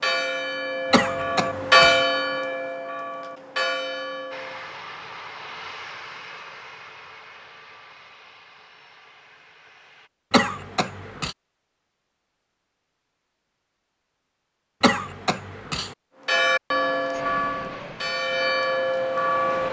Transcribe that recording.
(no speech)